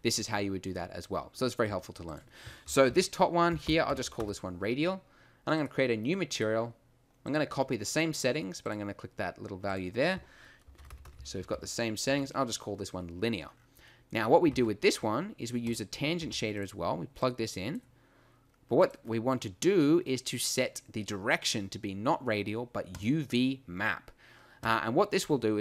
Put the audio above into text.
this is how you would do that as well. So it's very helpful to learn. So this top one here, I'll just call this one radial. And I'm going to create a new material. I'm going to copy the same settings, but I'm going to click that little value there. So we've got the same settings. I'll just call this one linear. Now what we do with this one is we use a tangent shader as well. We plug this in. But what we want to do is to set the direction to be not radial, but UV map. And what this will do